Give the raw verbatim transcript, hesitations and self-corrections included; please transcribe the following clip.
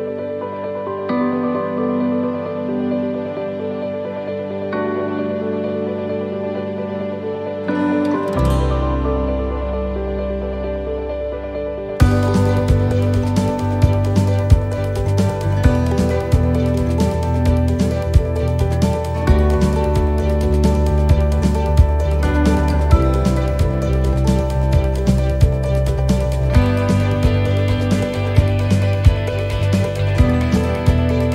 (no speech)